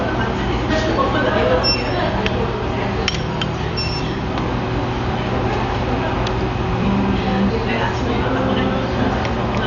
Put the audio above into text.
(no speech)